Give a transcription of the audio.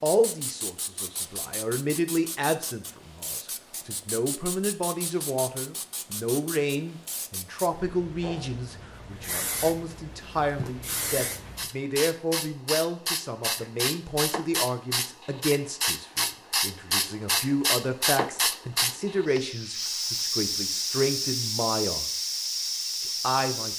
All these sources of supply are admittedly absent from Mars, with no permanent bodies of water, no rain, and tropical regions which are almost entirely desert. It may therefore be well to sum up the main points of the arguments against his view, introducing a few other facts and considerations which greatly strengthen my argument. I myself